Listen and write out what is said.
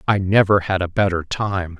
I never had a better time.